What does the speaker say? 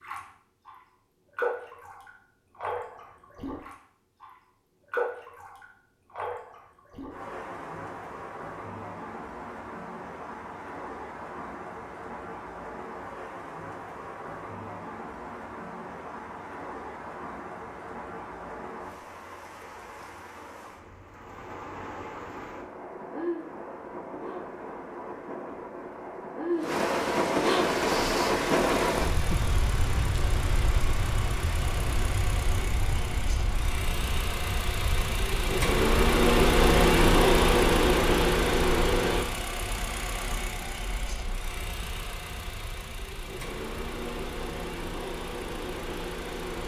(no speech)